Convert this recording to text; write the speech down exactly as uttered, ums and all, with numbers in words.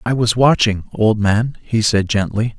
"I was watching, old man," he said gently.